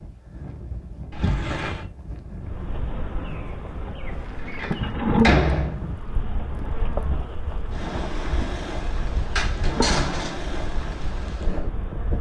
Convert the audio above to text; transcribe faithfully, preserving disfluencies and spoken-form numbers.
(no speech)